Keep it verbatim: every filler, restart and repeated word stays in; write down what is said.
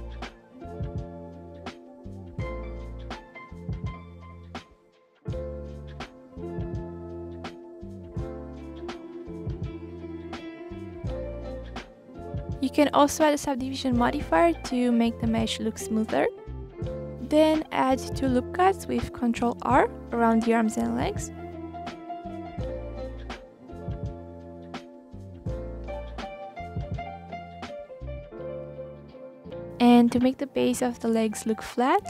You can also add a subdivision modifier to make the mesh look smoother. Then add two loop cuts with control R around the arms and legs. And to make the base of the legs look flat,